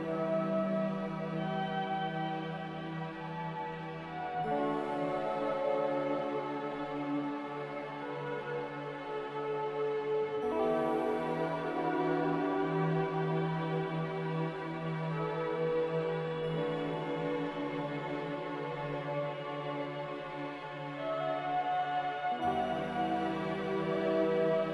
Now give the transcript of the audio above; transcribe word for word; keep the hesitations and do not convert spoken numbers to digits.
(no speech)